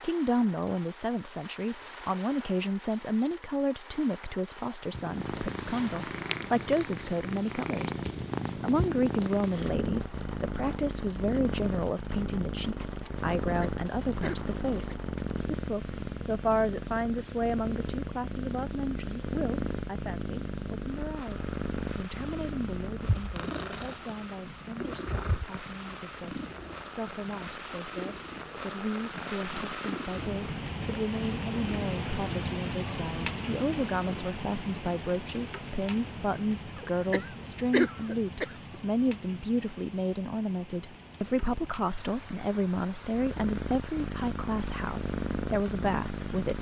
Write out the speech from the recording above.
King Domno in the 7th century on one occasion sent a many-coloured tunic to his foster son, Prince Congal, like Joseph's coat of many colours. Among Greek and Roman ladies, the practice was very general of painting the cheeks, eyebrows, and other parts of the face. This book, so far as it finds its way among the 2 classes above mentioned, will, I fancy, open their eyes. When terminating below the ankle is held down by a slender strap fastening with a bolt. Suffer not, they said, that we, who are Christians by birth, should remain in any moral poverty and exile. The overgarments were fastened by brooches, pins, buttons, girdles, strings, and loops, many of them beautifully made and ornamented. In every public hostel, in every monastery, and in every high-class house, there was a bath, with its